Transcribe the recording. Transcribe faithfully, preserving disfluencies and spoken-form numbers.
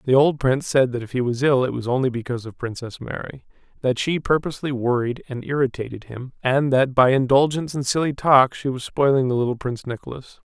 The old prince said that if he was ill, it was only because of Princess Mary, that she purposely worried and irritated him, and that by indulgence and silly talk she was spoiling the little Prince Nicholas.